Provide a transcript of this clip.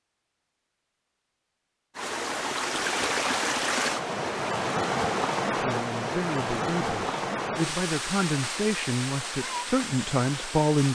Variable labels, which by their condensation must at certain times fall in